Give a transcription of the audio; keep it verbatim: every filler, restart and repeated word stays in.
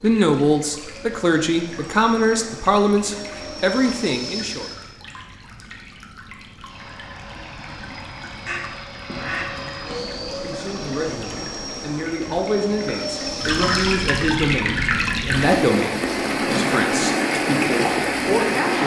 The nobles, the clergy, the commoners, the parliaments, everything in short. Consumed originally, and nearly always in advance, the revenues of his domain, and that domain is France, before or after